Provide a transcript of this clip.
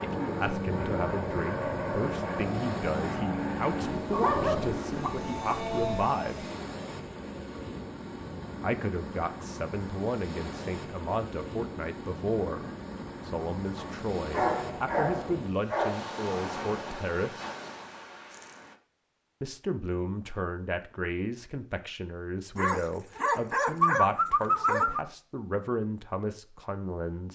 Ask him to have a drink. First thing he does, he outs with the wash to see what he ought to imbibe. I could have got 7-1 against St. Amant a fortnight before. Solemn as Troy, after his good lunch in Earlscourt Terrace. Mr. Bloom turned at Gray's confectioner's window of unbought tarts and passed the Reverend Thomas Conlon's